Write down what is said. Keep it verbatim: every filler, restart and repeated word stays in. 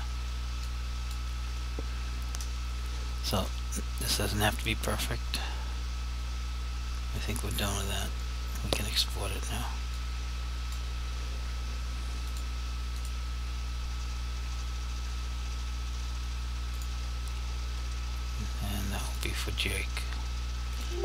So this doesn't have to be perfect. I think we're done with that. We can export it now. And that will be for Jake.